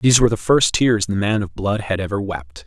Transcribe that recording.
These were the first tears the man of blood had ever wept.